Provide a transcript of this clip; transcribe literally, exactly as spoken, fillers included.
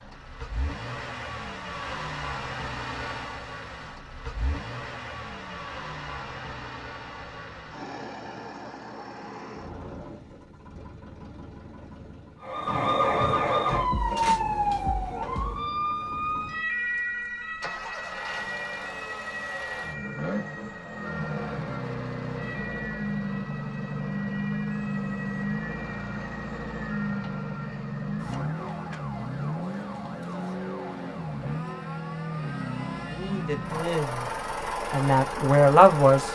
And not where love was.